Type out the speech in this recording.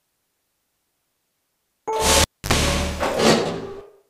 (no speech)